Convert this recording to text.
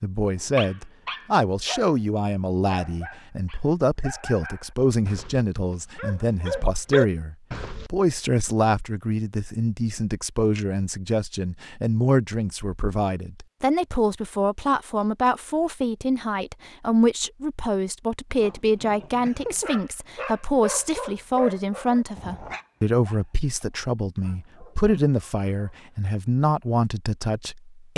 The boy said, "I will show you I am a laddie," and pulled up his kilt, exposing his genitals and then his posterior. Boisterous laughter greeted this indecent exposure and suggestion, and more drinks were provided. Then they paused before a platform about 4 feet in height, on which reposed what appeared to be a gigantic sphinx, her paws stiffly folded in front of her. I over a piece that troubled me, put it in the fire, and have not wanted to touch